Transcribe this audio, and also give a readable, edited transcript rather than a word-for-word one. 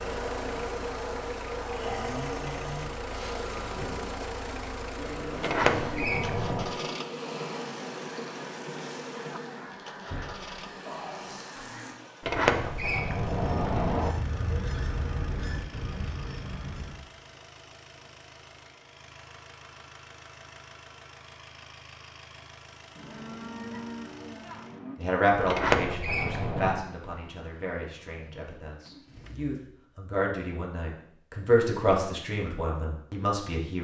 They had a rapid altercation in which they fastened upon each other very strange epithets. A youth, on guard duty one night, conversed across the stream with one of them. He must be a hero.